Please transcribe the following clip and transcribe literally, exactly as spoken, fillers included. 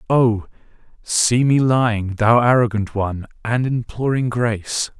Oh, see me lying, thou arrogant one, and imploring grace.